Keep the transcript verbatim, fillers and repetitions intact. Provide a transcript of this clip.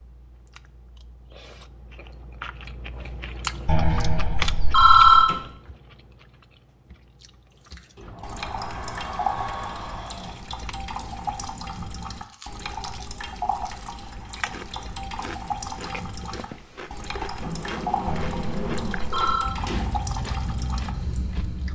(no speech)